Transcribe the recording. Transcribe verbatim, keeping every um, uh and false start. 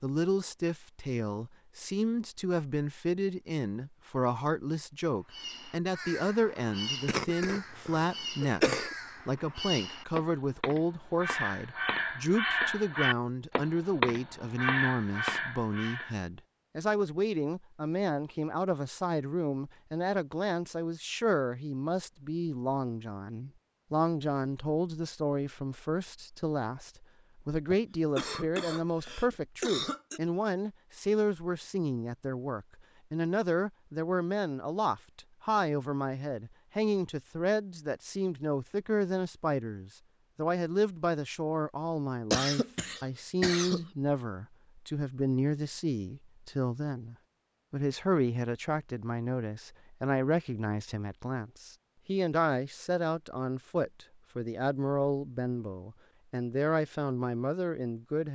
The little stiff tail seemed to have been fitted in for a heartless joke, and at the other end the thin, flat neck, like a plank covered with old horsehide, drooped to the ground under the weight of an enormous bony head. As I was waiting, a man came out of a side room, and at a glance I was sure he must be Long John. Long John told the story from first to last, with a great deal of spirit and the most perfect truth. In one, sailors were singing at their work. In another, there were men aloft, high over my head, hanging to threads that seemed no thicker than a spider's. Though I had lived by the shore all my life, I seemed never to have been near the sea till then. But his hurry had attracted my notice, and I recognized him at glance. He and I set out on foot for the Admiral Benbow, and there I found my mother in good